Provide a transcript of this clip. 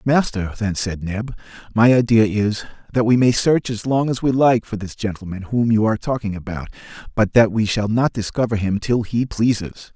"Master," then said Neb, "my idea is that we may search as long as we like for this gentleman whom you are talking about, but that we shall not discover him till he pleases."